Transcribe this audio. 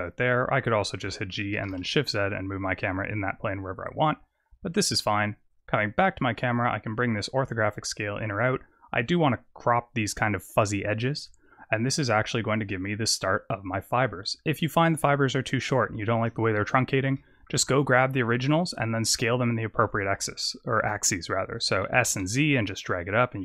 there. I could also just hit G and then Shift Z and move my camera in that plane wherever I want, but this is fine. Coming back to my camera, I can bring this orthographic scale in or out. I do want to crop these kind of fuzzy edges, and this is actually going to give me the start of my fibers. If you find the fibers are too short and you don't like the way they're truncating, just go grab the originals and then scale them in the appropriate axes. So S and Z and just drag it up and